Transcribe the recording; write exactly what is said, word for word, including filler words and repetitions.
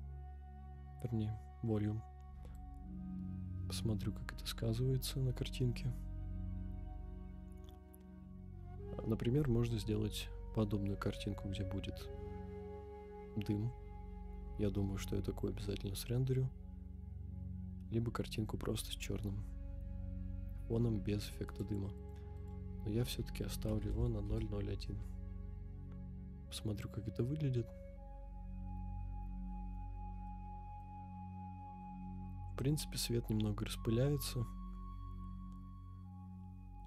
Вернее, volume. Посмотрю, как это сказывается на картинке. Например, можно сделать подобную картинку, где будет дым. Я думаю, что я такую обязательно срендерю. Либо картинку просто с черным фоном без эффекта дыма. Но я все-таки оставлю его на ноль ноль один. Посмотрю, как это выглядит. В принципе, свет немного распыляется.